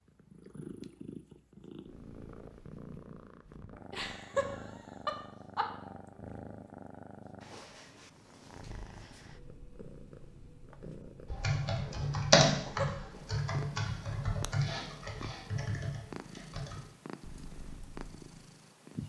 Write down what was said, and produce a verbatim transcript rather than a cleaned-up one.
(no speech)